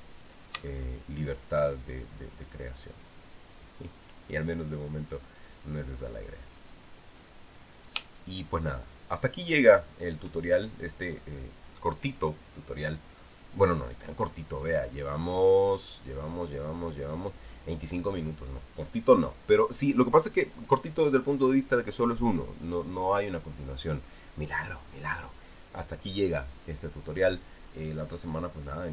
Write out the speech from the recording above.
libertad de creación. Y al menos de momento no es esa la idea. Y pues nada, hasta aquí llega el tutorial, cortito tutorial. Bueno, no es tan cortito, vea, llevamos 25 minutos, no, cortito no. Pero sí, lo que pasa es que cortito desde el punto de vista de que solo es uno, no hay una continuación. Milagro. Hasta aquí llega este tutorial. La otra semana, pues nada,